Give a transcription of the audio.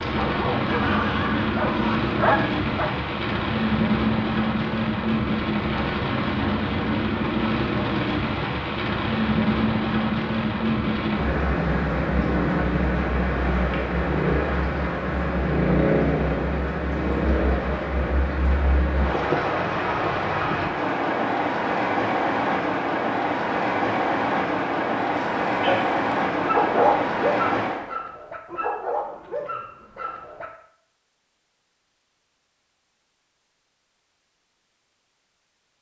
(no speech)